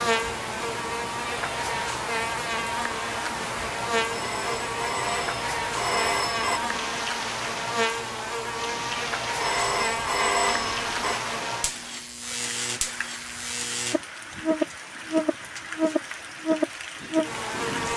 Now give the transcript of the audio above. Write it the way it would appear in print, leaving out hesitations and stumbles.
(no speech)